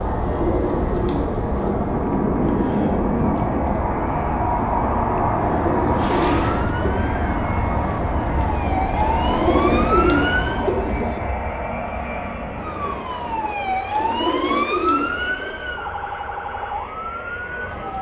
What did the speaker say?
(no speech)